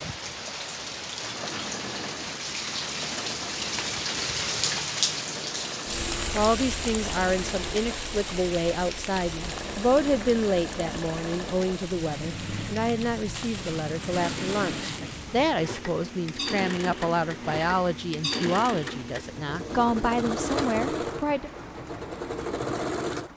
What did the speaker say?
All these things are in some inexplicable way outside me. The boat had been late that morning, owing to the weather, and I had not received the letter till after lunch. That, I suppose, means cramming up a lot of biology and zoology, does it not? Gone by them somewhere, for